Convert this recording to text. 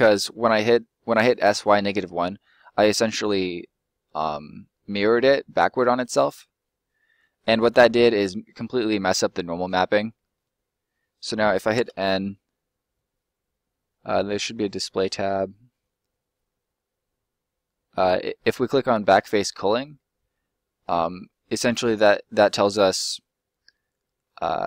because when I hit SY -1, I essentially mirrored it backward on itself, and what that did is completely mess up the normal mapping. So now if I hit N, there should be a display tab. If we click on backface culling, essentially that tells us